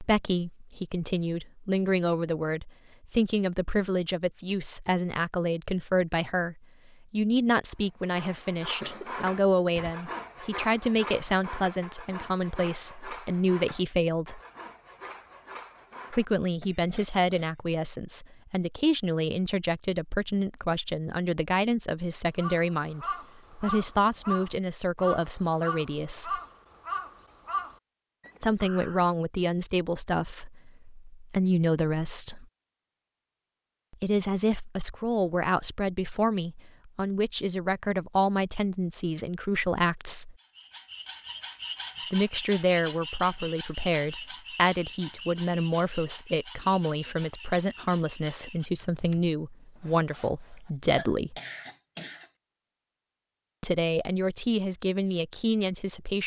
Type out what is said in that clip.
Becky," he continued, lingering over the word, thinking of the privilege of its use as an accolade conferred by her, "you need not speak when I have finished. I'll go away then." He tried to make it sound pleasant and commonplace, and knew that he failed. Frequently he bent his head in acquiescence, and occasionally interjected a pertinent question under the guidance of his secondary mind, but his thoughts moved in a circle of smaller radius. Something went wrong with the unstable stuff, and you know the rest. It is as if a scroll were outspread before me, on which is a record of all my tendencies and crucial acts. The mixture there were properly prepared. Added heat would metamorphose it calmly from its present harmlessness into something new, wonderful, deadly. Today, and your tea has given me a keen anticipation